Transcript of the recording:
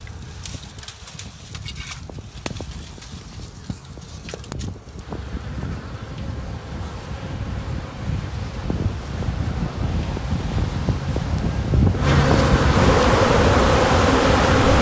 (no speech)